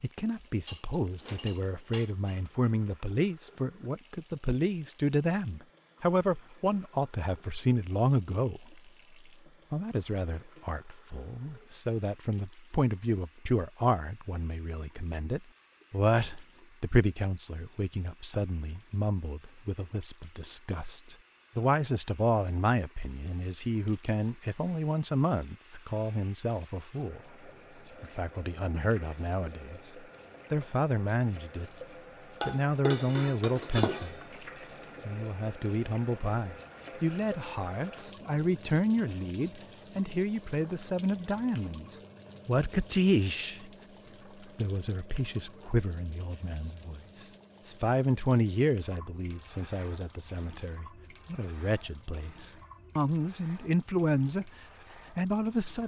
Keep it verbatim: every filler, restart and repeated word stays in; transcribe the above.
It cannot be supposed that they were afraid of my informing the police, for what could the police do to them? However, one ought to have foreseen it long ago. Well, that is rather artful, so that from the point of view of pure art one may really commend it. What? The Privy Councillor, waking up suddenly, mumbled with a lisp of disgust. The wisest of all, in my opinion, is he who can, if only once a month, call himself a fool. A faculty unheard of nowadays. Their father managed it, but now there is only a little pension. You will have to eat humble pie. You led hearts, I return your lead, and here you play the seven of diamonds. What katish? There was a rapacious quiver in the old man's voice. It's five and twenty years, I believe, since I was at the cemetery. What a wretched place. Lungs and influenza, and all of a sudden